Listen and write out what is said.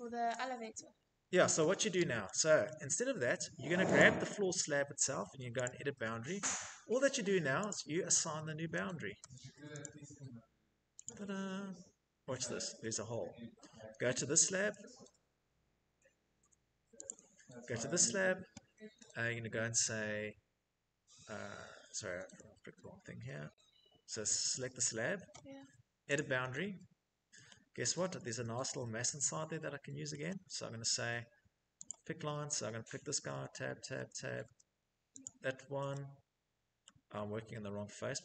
For the elevator. Yeah, so what you do now, so instead of that, you're going to grab the floor slab itself and you go and edit boundary. All that you do now is you assign the new boundary. Ta-da! Watch this, there's a hole. Go to this slab. Go to this slab. You're going to go and say, sorry, I picked the wrong thing here. So select the slab, edit boundary. Guess what? There's a nice little mass inside there that I can use again. So I'm going to say pick lines. So I'm going to pick this guy, tab, tab, tab. That one. I'm working on the wrong face.